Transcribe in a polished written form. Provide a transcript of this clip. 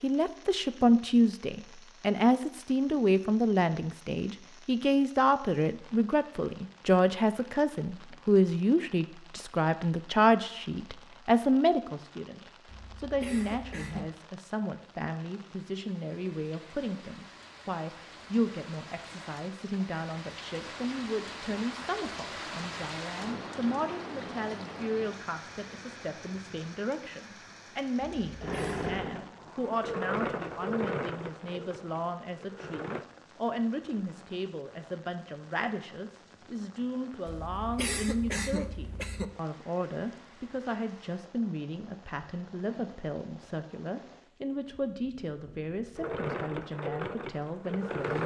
He left the ship on Tuesday, and as it steamed away from the landing stage, he gazed after it regretfully. George has a cousin who is usually described in the charge sheet as a medical student, so that he naturally has a somewhat family positionary way of putting things. Why, you'll get more exercise sitting down on that ship than you would turning somersaults on dry land. The modern metallic burial casket is a step in the same direction, and many a good man, who ought now to be ornamenting his neighbor's lawn as a tree, or enriching his table as a bunch of radishes, is doomed to a long inutility. Out of order, because I had just been reading a patent liver pill circular in which were detailed the various symptoms by which a man could tell when his liver